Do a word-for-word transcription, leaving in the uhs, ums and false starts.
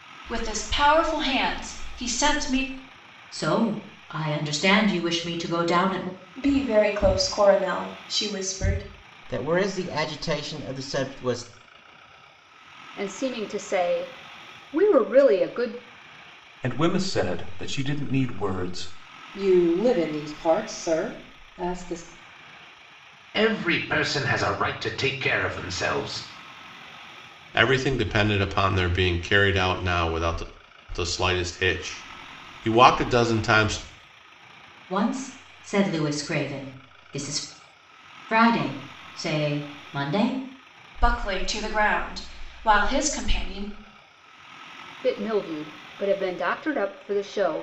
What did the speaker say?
With his powerful hands, he sent me... So, I understand you wish me to go down and... Be very close, Coronel, she whispered. That whereas the agitation of the subject was... And seeming to say, we were really a good... And Wemyss said that she didn't need words. You live in these parts, sir? Asked the... Every person has a right to take care of themselves. Everything depended upon their being carried out now without the, the slightest hitch. He walked a dozen times. Once, said Lewis Craven, this is Friday, say Monday? Buckley to the ground, while his companion... Bit mildewed, but had been doctored up for the show.